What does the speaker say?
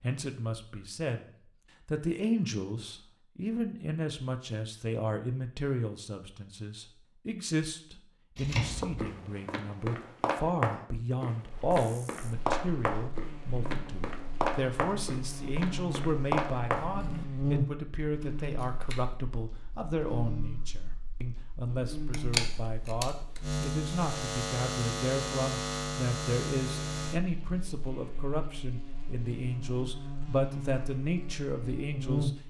Hence it must be said that the angels, even inasmuch as they are immaterial substances, exist in exceeding great number, far beyond all material multitude. Therefore, since the angels were made by God, it would appear that they are corruptible of their own nature. Unless preserved by God, it is not to be gathered therefrom that there is any principle of corruption in the angels, but that the nature of the angels